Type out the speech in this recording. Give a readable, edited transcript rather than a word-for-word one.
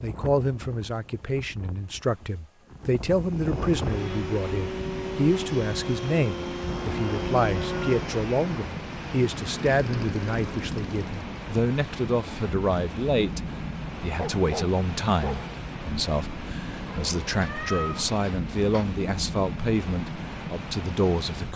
They call him from his occupation and instruct him. They tell him that a prisoner will be brought in. He is to ask his name. If he replies Pietro Longo, he is to stab him with the knife which they give him. Though Nekhludoff had arrived late, he had to wait a long time himself, as the track drove silently along the asphalt pavement up to the doors of the